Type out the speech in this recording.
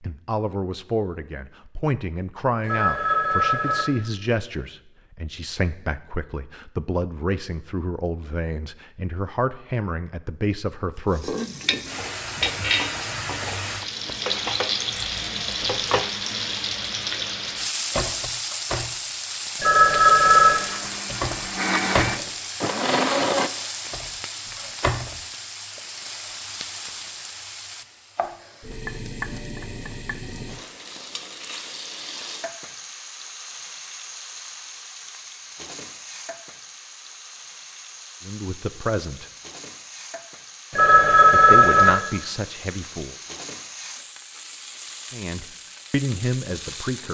And Oliver was forward again, pointing and crying out, for she could see his gestures, and she sank back quickly, the blood racing through her old veins, and her heart hammering at the base of her throat. With the present, that they would not be such heavy fools, and treating him as the precursor